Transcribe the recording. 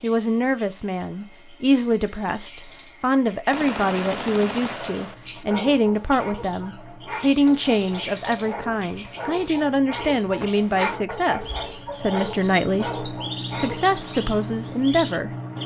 He was a nervous man, easily depressed, fond of everybody that he was used to, and hating to part with them, hating change of every kind. "I do not understand what you mean by success," said Mr. Knightley. "Success supposes endeavor.